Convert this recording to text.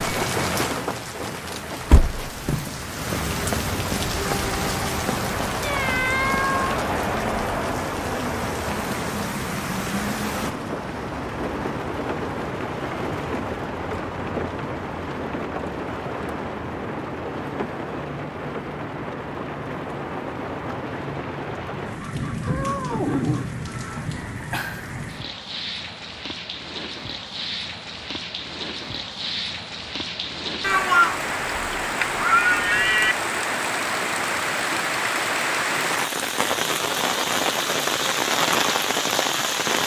(no speech)